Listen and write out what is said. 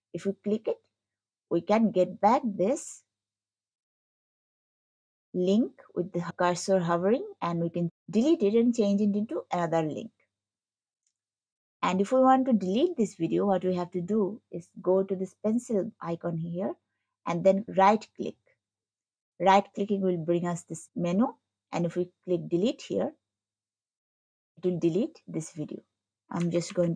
If we click it, we can get back this link with the cursor hovering, and we can delete it and change it into another link. And if we want to delete this video, what we have to do is go to this pencil icon here and then right click. Right clicking will bring us this menu, and if we click delete here, it will delete this video. I'm just going